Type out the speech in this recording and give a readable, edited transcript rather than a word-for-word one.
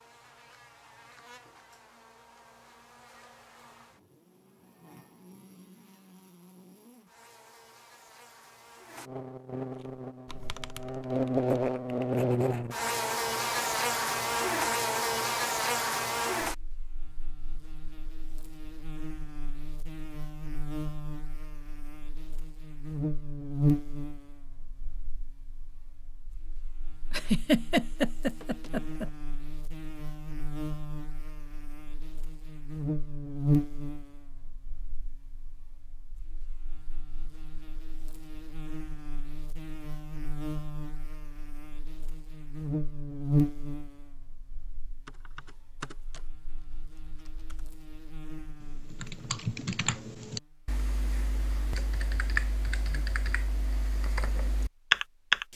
(no speech)